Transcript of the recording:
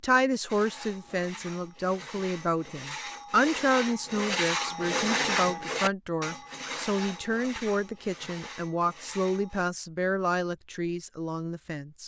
tied his horse to the fence and looked doubtfully about him. Untrodden snowdrifts were heaped about the front door, so he turned toward the kitchen and walked slowly past the bare lilac trees along the fence.